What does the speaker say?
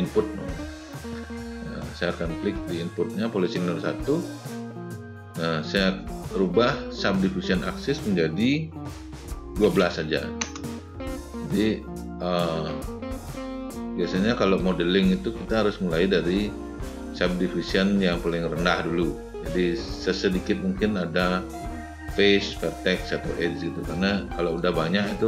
input. Saya akan klik di inputnya positioner 1. Nah, saya rubah subdivision axis menjadi 12 saja. Jadi biasanya kalau modeling itu kita harus mulai dari subdivision yang paling rendah dulu. Jadi sesedikit mungkin ada face, vertex atau edge gitu, karena kalau udah banyak itu